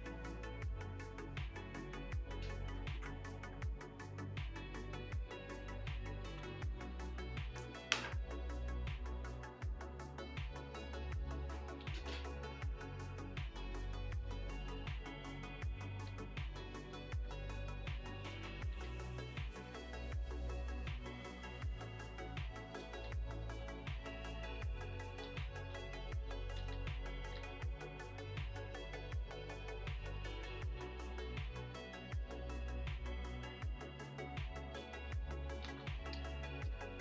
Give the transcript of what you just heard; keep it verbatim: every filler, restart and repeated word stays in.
(no speech)